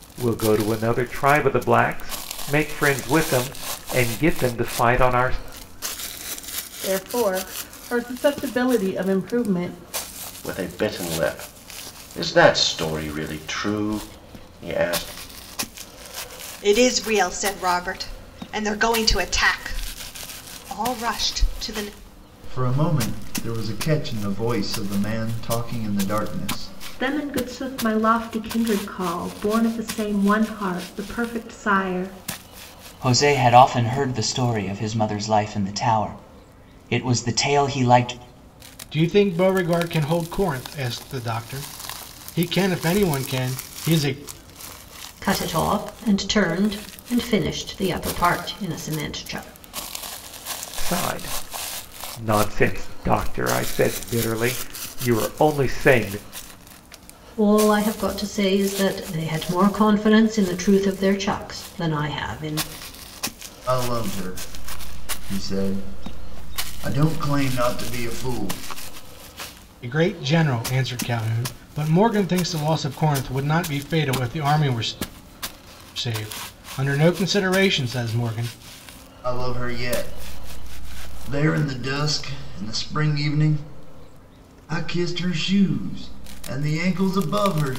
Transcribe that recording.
We'll go to another tribe of the blacks, make friends with them, and get them to fight on our side. Therefore, our susceptibility of improvement with a bitten lip. Is that story really true? He asked. It is real, said Robert, and they're going to attack. All rushed to the... For a moment, there was a catch in the voice of the man talking in the darkness. Them and good sooth my lofty kindred call, born of the same one heart, the perfect sire. Jose had often heard the story of his mother's life in the tower. It was the tale he liked. Do you think Beauregard can hold Corinth? Asked the doctor. He can if anyone can. He is a... Cut it off and turned and finished the upper part in a cement jar. Sighed. Nonsense, doctor, I said bitterly. You are only saying that... All I have got to say is that they had more confidence in the truth of their chucks than I have in... I loved her, he said. I don't claim not to be a fool. A great general, answered Calhoun, but Morgan thinks the loss of Corinth would not be fatal if the army were saved. Under no consideration, says Morgan. I love her yet. There in the dusk, in the spring evening, I kissed her shoes, and the ankles above her